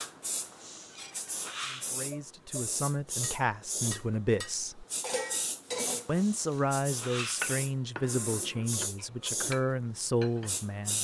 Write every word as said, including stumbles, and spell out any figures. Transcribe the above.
Raised to a summit and cast into an abyss. Whence arise those strange visible changes which occur in the soul of man?